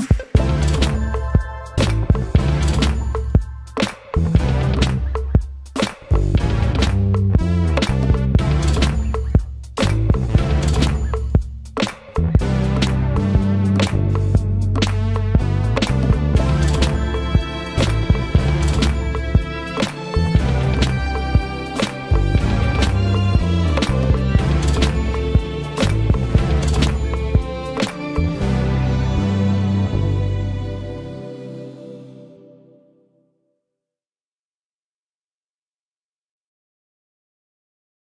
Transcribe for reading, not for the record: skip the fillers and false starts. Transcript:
(no speech)